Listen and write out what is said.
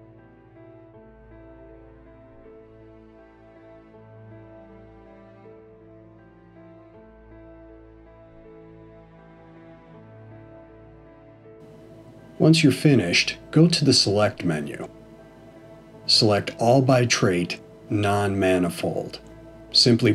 Once you're finished, go to the Select menu. Select All by Trait, Non-Manifold. Simply